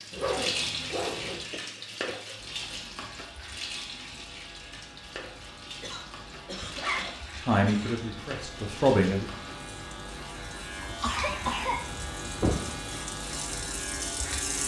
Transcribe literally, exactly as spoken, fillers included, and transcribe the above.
I need to be pressed for throbbing.